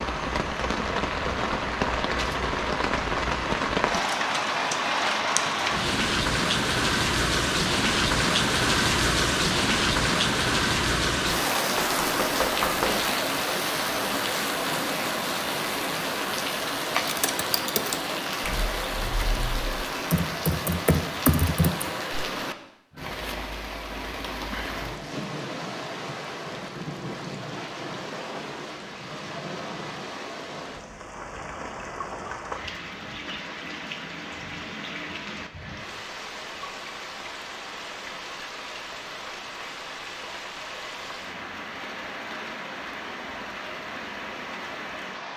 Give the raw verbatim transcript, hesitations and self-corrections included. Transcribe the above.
(no speech)